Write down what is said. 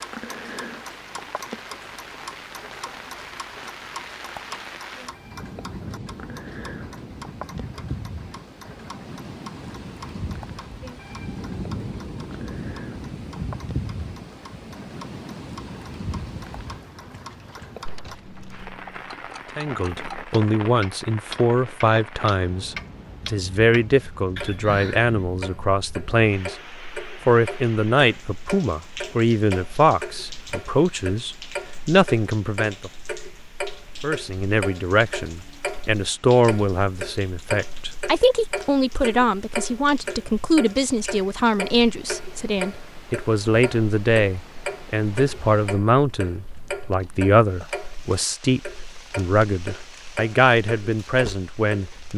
Tangled only once in 4 or 5 times. It is very difficult to drive animals across the plains, for if in the night a puma or even a fox approaches, nothing can prevent them bursting in every direction, and a storm will have the same effect. I think he only put it on because he wanted to conclude a business deal with Harmon Andrews, said Anne. It was late in the day, and this part of the mountain, like the other, was steep and rugged. My guide had been present when